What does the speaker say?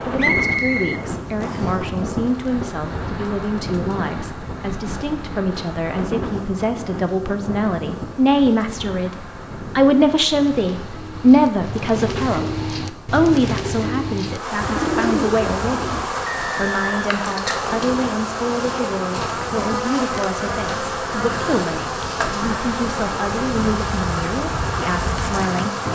For the next 3 weeks, Eric Marshall seemed to himself to be living 2 lives, as distinct from each other as if he possessed a double personality. "Nay, Master Ridd, I would never show thee, never because of peril. Only that so happens it thou hast found the way already." Her mind and heart, utterly unspoiled of the world, were as beautiful as her face. "But tell me, do you think yourself ugly when you look in the mirror?" he asked, smiling.